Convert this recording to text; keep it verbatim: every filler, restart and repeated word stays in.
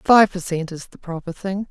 five percent is the proper thing.